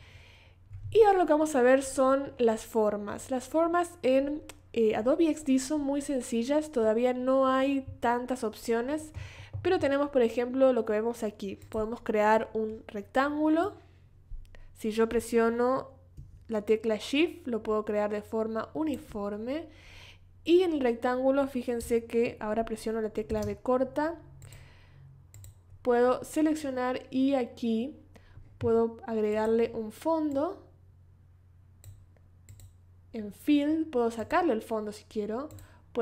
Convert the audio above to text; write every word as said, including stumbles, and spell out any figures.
Y ahora lo que vamos a ver son las formas. Las formas en eh, Adobe X D son muy sencillas, todavía no hay tantas opciones, pero tenemos por ejemplo lo que vemos aquí. Podemos crear un rectángulo. Si yo presiono la tecla Shift lo puedo crear de forma uniforme. Y en el rectángulo, fíjense que ahora presiono la tecla B corta. Puedo seleccionar y aquí puedo agregarle un fondo. En Fill puedo sacarle el fondo si quiero.